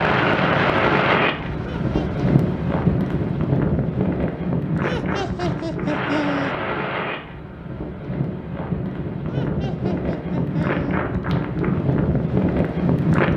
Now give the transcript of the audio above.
(no speech)